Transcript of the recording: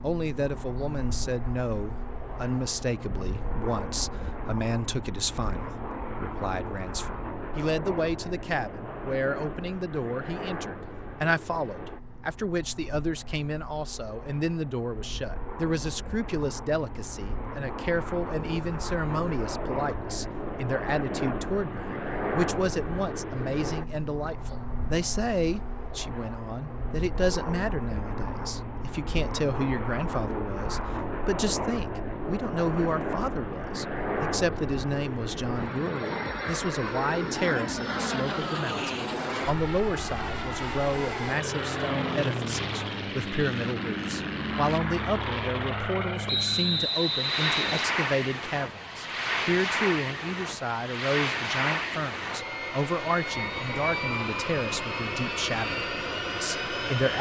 Only that if a woman said no unmistakably once, a man took it as final, replied Ransford. He led the way to the cabin, where, opening the door, he entered, and I followed, after which the others came in also, and then the door was shut. There was a scrupulous delicacy and a careful and even ceremonious politeness in their attitude toward me, which was at once amazing and delightful. "They say," she went on, "that it doesn't matter nowadays if you can't tell who your grandfather was. But just think, we don't know who our father was, except that his name was John Drury." This was a wide terrace at the slope of the mountain. On the lower side was a row of massive stone edifices with pyramidal roofs, while on the upper there were portals which seemed to open into excavated caverns. Here, too, on either side arose the giant ferns, overarching and darkening the terrace with their deep shadows. In their